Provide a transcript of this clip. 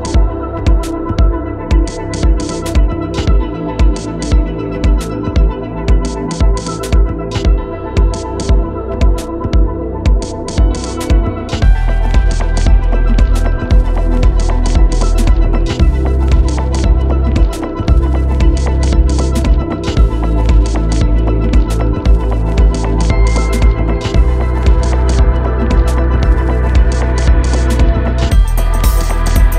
(no speech)